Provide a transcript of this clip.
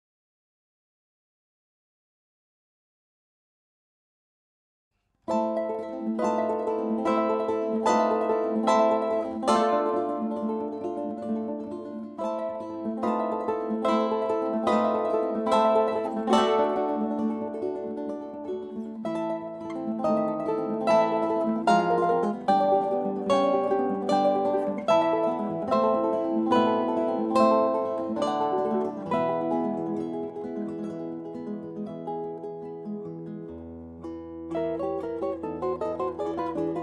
(no speech)